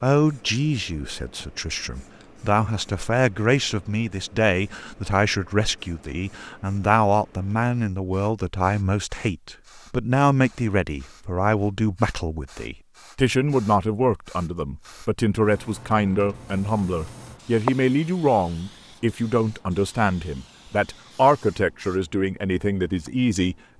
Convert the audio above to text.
"O Jesu," said Sir Tristram, "thou hast a fair grace of me this day that I should rescue thee, and thou art the man in the world that I most hate. But now make thee ready, for I will do battle with thee." Titian would not have worked under them, but Tintoret was kinder and humbler. Yet he may lead you wrong if you don't understand him, that architecture is doing anything that is easy,